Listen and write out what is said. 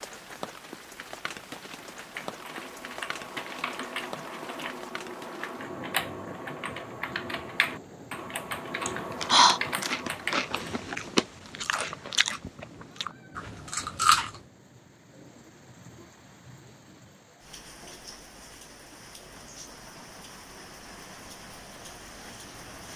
(no speech)